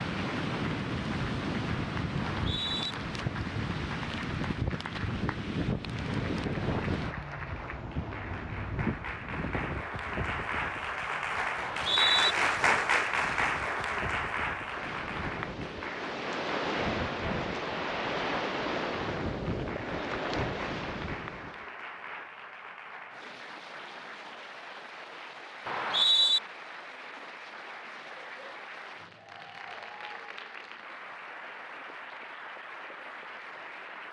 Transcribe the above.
(no speech)